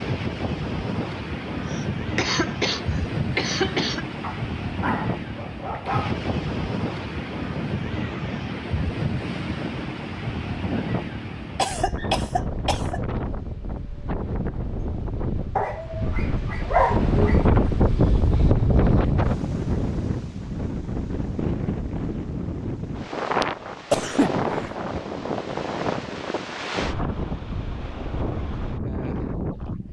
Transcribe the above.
(no speech)